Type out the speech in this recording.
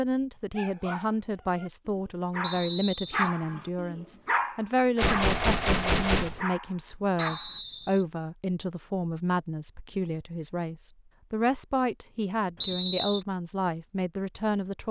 evident that he had been hunted by his thought along the very limit of human endurance, and very little more pressing was needed to make him swerve over into the form of madness peculiar to his race. The respite he had during the old man's life made the return of the